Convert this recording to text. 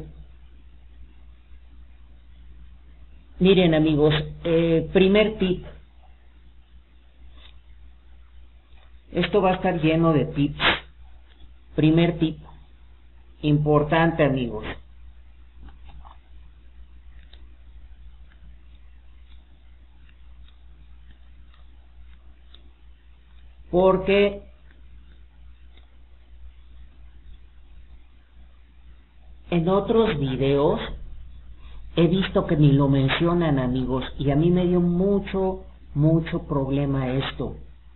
Miren, amigos, primer tip. Esto va a estar lleno de tips. Primer tip. Importante, amigos. Porque en otros videos he visto que ni lo mencionan, amigos, y a mí me dio mucho problema esto.